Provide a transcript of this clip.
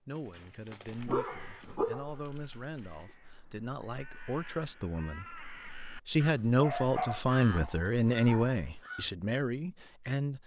No one could have been weaker, and although Miss Randolph did not like or trust the woman, she had no fault to find with her in any way. She should marry, and